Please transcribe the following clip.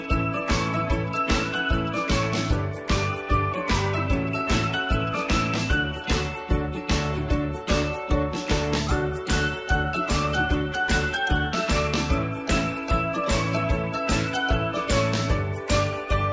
(no speech)